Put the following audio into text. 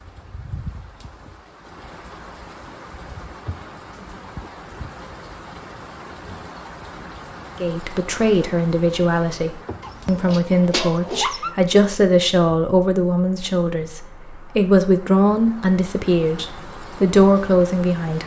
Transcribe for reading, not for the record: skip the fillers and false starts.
Gate betrayed her individuality. From within the porch, adjusted a shawl over the woman's shoulders. It was withdrawn and disappeared, the door closing behind her.